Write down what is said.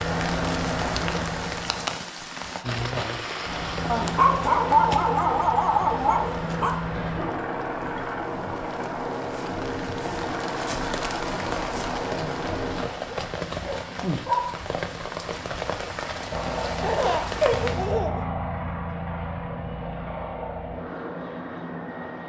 (no speech)